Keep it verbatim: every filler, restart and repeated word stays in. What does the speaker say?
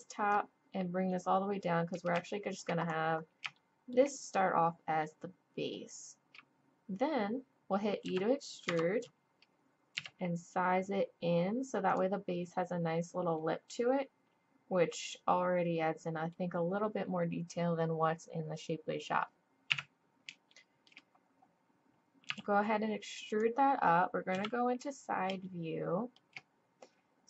top and bring this all the way down because we're actually just going to have this start off as the base. Then we'll hit E to extrude and size it in so that way the base has a nice little lip to it, which already adds in, I think, a little bit more detail than what's in the Shapely shop. Go ahead and extrude that up. We're going to go into side view.